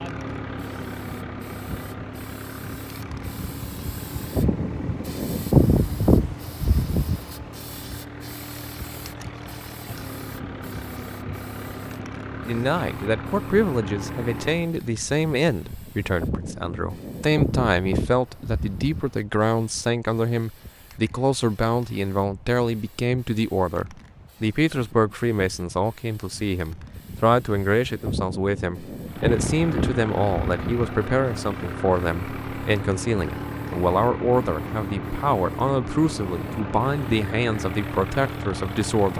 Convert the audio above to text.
Denied that court privileges have attained the same end, returned Prince Andro. At the same time, he felt that the deeper the ground sank under him, the closer bound he involuntarily became to the order. The Petersburg Freemasons all came to see him, tried to ingratiate themselves with him, and it seemed to them all that he was preparing something for them, and concealing it. And while our order have the power unobtrusively to bind the hands of the protectors of disorder,